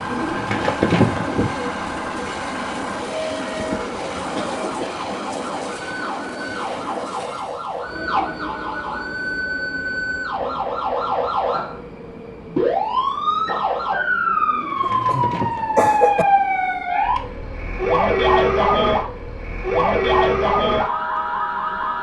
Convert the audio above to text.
(no speech)